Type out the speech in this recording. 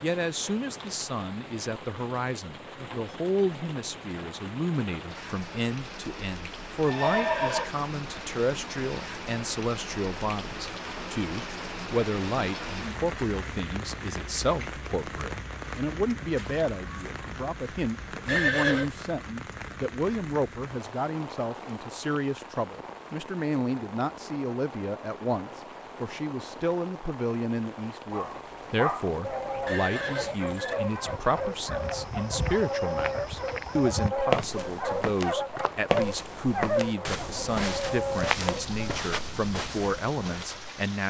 Yet as soon as the sun is at the horizon, the whole hemisphere is illuminated from end to end. For light is common to terrestrial and celestial bodies. 2. Whether light in corporeal things is itself corporeal. And it wouldn't be a bad idea to drop a hint in any one-use sentence that William Roper has got himself into serious trouble. Mr. Manley did not see Olivia at once, for she was still in the pavilion in the east wood. Therefore, light is used in its proper sense in spiritual matters. It is impossible to those, at least, who believe that the sun is different in its nature from the 4 elements and natural